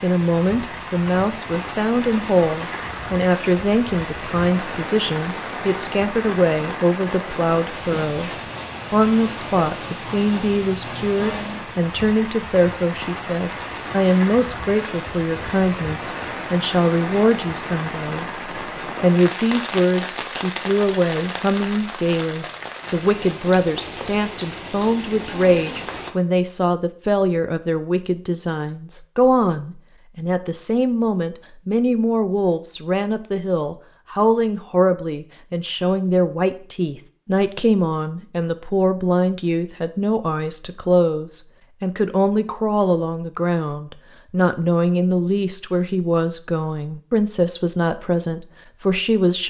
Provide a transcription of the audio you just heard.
In a moment the mouse was sound and whole, and after thanking the kind physician, it scampered away over the ploughed furrows. On the spot the queen bee was cured, and turning to Ferko she said, "I am most grateful for your kindness, and shall reward you some day." And with these words she flew away, humming gaily. The wicked brothers stamped and foamed with rage when they saw the failure of their wicked designs. "Go on!" And at the same moment many more wolves ran up the hill, howling horribly and showing their white teeth. Night came on, and the poor blind youth had no eyes to close, and could only crawl along the ground, not knowing in the least where he was going. The princess was not present, for she was